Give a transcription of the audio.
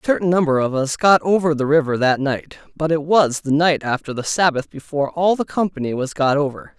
certain number of us got over the river that night, but it was the night after the Sabbath before all the company was got over.